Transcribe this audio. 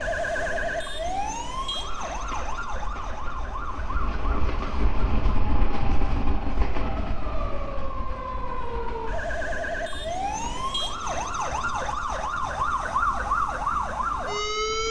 (no speech)